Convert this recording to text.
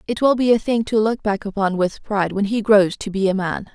It will be a thing to look back upon with pride when he grows to be a man.